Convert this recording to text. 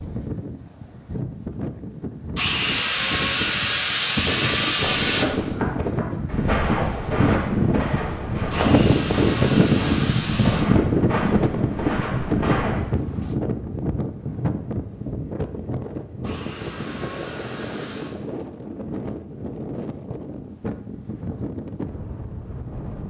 (no speech)